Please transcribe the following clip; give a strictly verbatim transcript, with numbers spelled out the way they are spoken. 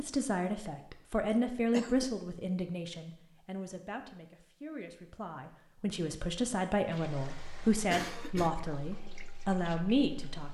this desired effect, for Edna fairly bristled with indignation, and was about to make a furious reply when she was pushed aside by Eleanor, who said loftily, "Allow me to talk